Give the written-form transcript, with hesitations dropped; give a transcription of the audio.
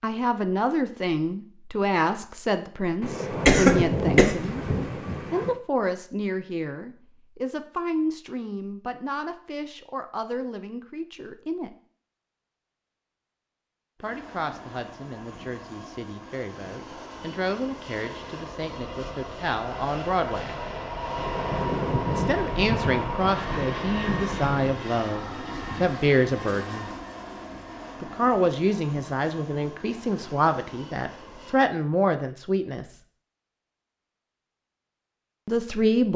"I have another thing to ask," said the prince, when he had thanked him. "In the forest near here is a fine stream, but not a fish or other living creature in it." The party crossed the Hudson in the Jersey City ferry boat and drove in a carriage to the St. Nicholas Hotel on Broadway. Instead of answering, Crossway heaved the sigh of love. That beer is a burden. But Carl was using his sighs with an increasing suavity that threatened more than sweetness. The three